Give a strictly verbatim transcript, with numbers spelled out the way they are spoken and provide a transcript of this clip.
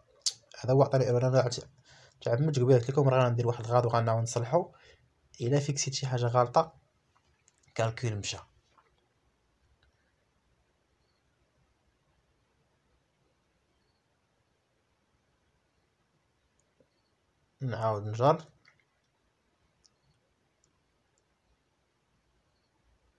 هذا هو عطاني ايرور. انا تعمدت قبيله لكم راه غندير واحد الغلط وغنعاود نصلحو. الا فيكسيت شي حاجه غلطه كالكول مشى. نعاود نجر